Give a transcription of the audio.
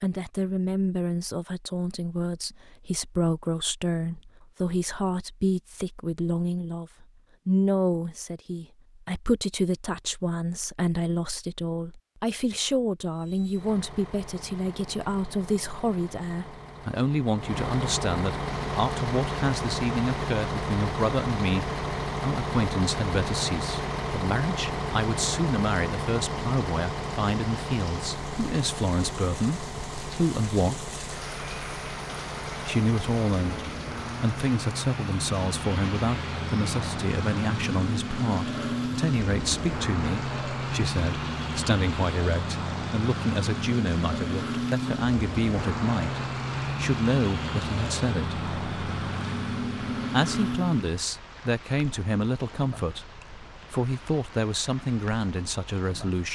and at the remembrance of her taunting words his brow grows stern, though his heart beat thick with longing love. "No," said he, "I put it to the touch once, and I lost it all. I feel sure, darling, you won't be better till I get you out of this horrid air." "I only want you to understand that after what has this evening occurred between your brother and me, our acquaintance had better cease. For marriage, I would sooner marry the first ploughboy I could find in the fields." "Who is Florence Burton? Who and what?" She knew it all then, and things had settled themselves for him without the necessity of any action on his part. "At any rate, speak to me," she said, standing quite erect, and looking as a Juno might have looked. Let her anger be what it might, should know that he had said it. As he planned this, there came to him a little comfort, for he thought there was something grand in such a resolution.